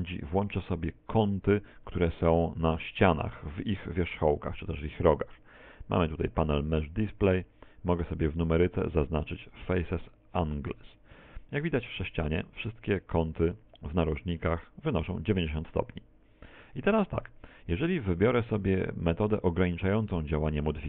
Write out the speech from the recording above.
włączę sobie kąty, które są na ścianach, w ich wierzchołkach, czy też w ich rogach. Mamy tutaj panel Mesh Display. Mogę sobie w numeryce zaznaczyć Faces Angles. Jak widać w sześcianie, wszystkie kąty w narożnikach wynoszą 90 stopni. I teraz tak, jeżeli wybiorę sobie metodę ograniczającą działanie modyfikacji,